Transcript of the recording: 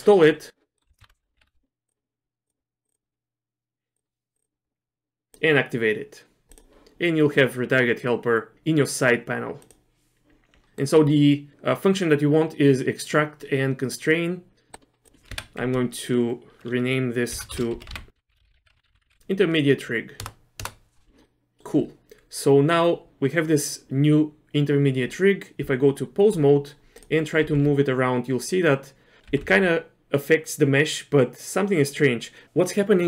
store it and activate it. And you'll have retarget helper in your side panel. And so the function that you want is extract and constrain. I'm going to rename this to intermediate rig. Cool. So now we have this new intermediate rig. If I go to pose mode and try to move it around, you'll see that it kind of affects the mesh, but something is strange. What's happening